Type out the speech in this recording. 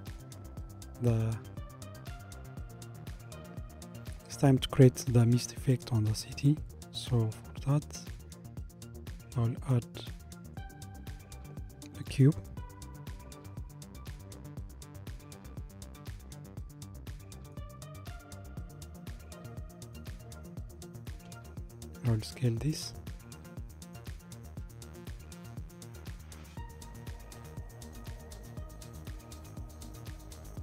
it's time to create the mist effect on the city. So for that, I'll add a cube. I'll scale this.